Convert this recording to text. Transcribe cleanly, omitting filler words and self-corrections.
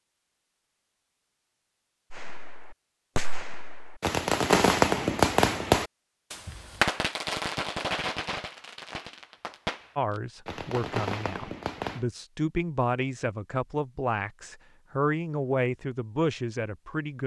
Cars were coming out. The stooping bodies of a couple of blacks hurrying away through the bushes at a pretty good